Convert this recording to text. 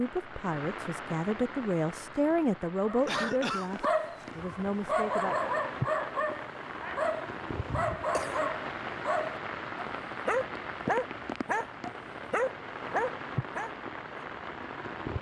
A group of pirates was gathered at the rail, staring at the rowboat through their glass. There was no mistake about it.